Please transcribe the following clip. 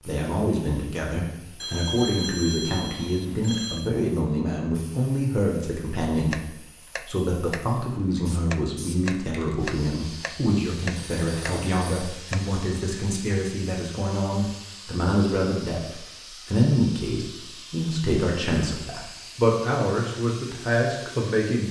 They have always been together, and according to his account, he has been a very lonely man with only her as a companion, so that the thought of losing her was really terrible to him. Would your confederate help Yanga? And what is this conspiracy that is going on? The man is rather deaf, and in any case, we must take our chance of that. But ours was the task of making